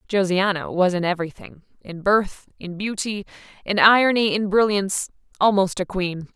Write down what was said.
Josiana was in everything. In birth, in beauty, in irony, in brilliance, almost a queen.